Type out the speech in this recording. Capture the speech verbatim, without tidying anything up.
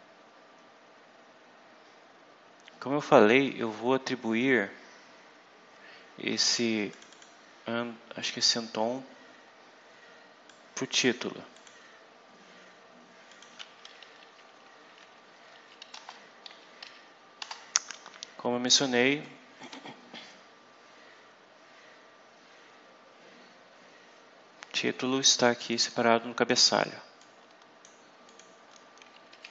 Como eu falei, eu vou atribuir esse, acho que esse Anton para o título. Como eu mencionei, o título está aqui separado no cabeçalho.